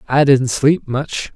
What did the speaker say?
I didn't sleep much.